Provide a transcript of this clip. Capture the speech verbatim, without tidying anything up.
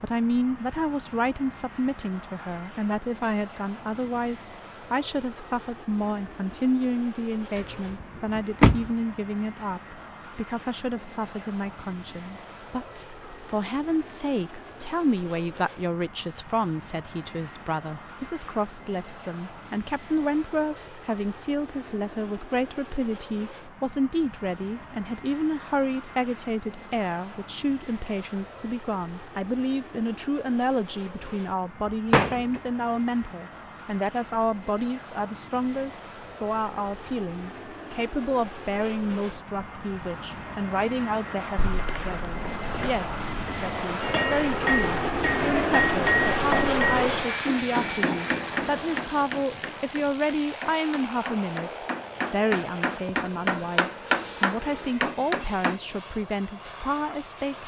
but I mean that I was right in submitting to her, and that if I had done otherwise, I should have suffered more in continuing the engagement than I did even in giving it up, because I should have suffered in my conscience." "But, for heaven's sake, tell me where you got your riches from," said he to his brother. Missus Croft left them, and Captain Wentworth, having sealed his letter with great rapidity, was indeed ready, and had even a hurried, agitated air which shewed impatience to be gone. "I believe in a true analogy between our bodily frames and our mental, and that as our bodies are the strongest, so are our feelings, capable of bearing most rough usage, and riding out the heaviest weather." "Yes," said he, "very true. You'll settle it, but Harville and I shall soon be after you. But, Miss Harville, if you are ready, I am in half a minute." "Very unsafe and unwise, and what I think all parents should prevent as far as they